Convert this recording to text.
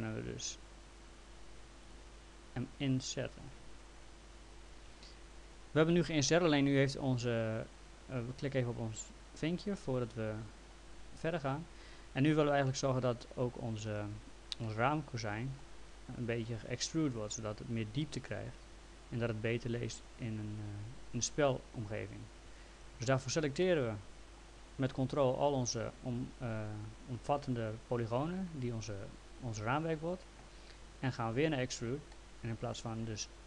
we dus hem inzetten. We hebben nu geïnsteld, alleen nu heeft onze... we klikken even op ons vinkje voordat we verder gaan. En nu willen we eigenlijk zorgen dat ook ons raamkozijn een beetje geëxtrude wordt, zodat het meer diepte krijgt. En dat het beter leest in een spelomgeving. Dus daarvoor selecteren we met Ctrl al onze omvattende polygonen die ons raamwerk wordt. En gaan we weer naar Extrude. En in plaats van dus